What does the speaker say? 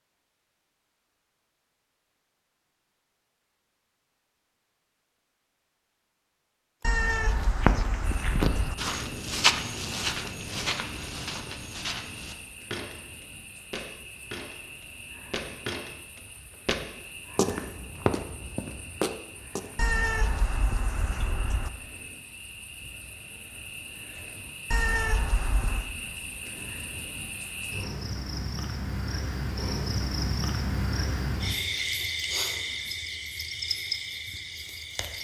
(no speech)